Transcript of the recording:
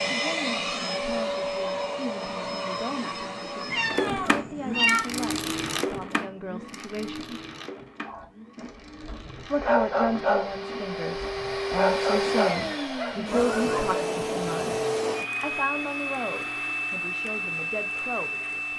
Look how it runs through one's fingers, and so soon, he drove each pocket with the mud. I found him on the road, and we showed him a dead crow,